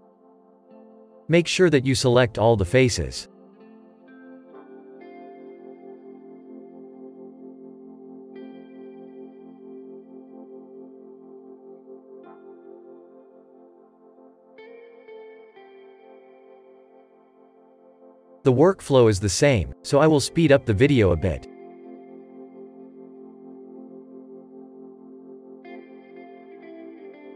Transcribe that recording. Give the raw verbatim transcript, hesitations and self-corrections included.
Make sure that you select all the faces. The workflow is the same, so I will speed up the video a bit.